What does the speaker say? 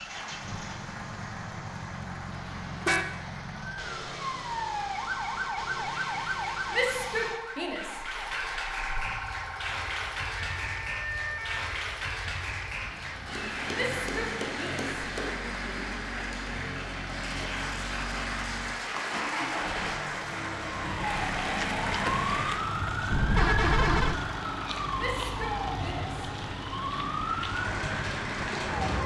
(no speech)